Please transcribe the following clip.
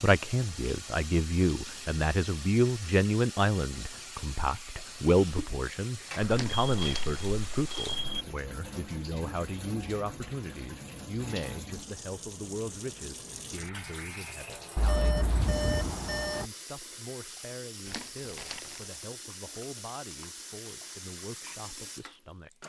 What I can give, I give you, and that is a real, genuine island, compact, well-proportioned, and uncommonly fertile and fruitful, where, if you know how to use your opportunities, you may, with the help of the world's riches, gain those of heaven. And stuffed more sparingly still, for the health of the whole body is forged in the workshop of the stomach.